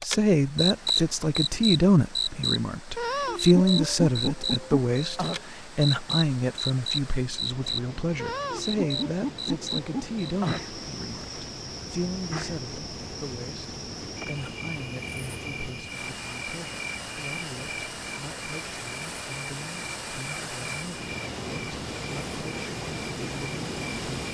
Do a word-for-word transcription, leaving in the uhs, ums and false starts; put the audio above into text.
Say, that fits like a tea, don't it? He remarked, feeling the set of it at the waist and eyeing it from a few paces with real pleasure. Say, that fits like a tea, don't it? He remarked, feeling the set of it at the waist and eyeing it from a few paces with real pleasure. One looked not quite sure, and the man turned around and looked not quite sure.